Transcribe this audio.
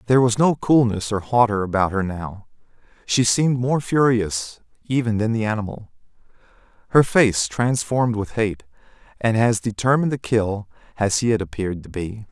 There was no coolness or hauteur about her now. She seemed more furious even than the animal. Her face transformed with hate, and as determined to kill as he had appeared to be.